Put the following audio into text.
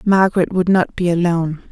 Margaret would not be alone.